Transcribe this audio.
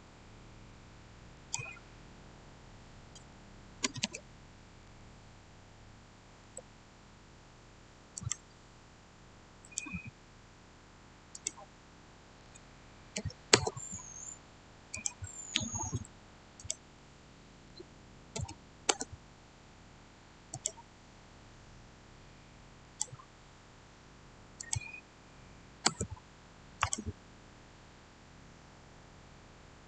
(no speech)